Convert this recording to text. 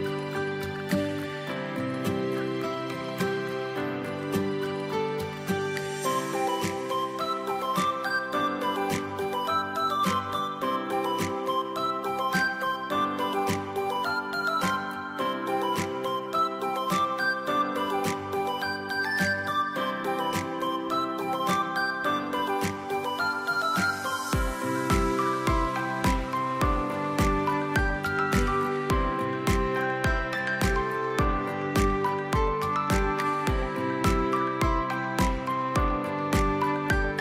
(no speech)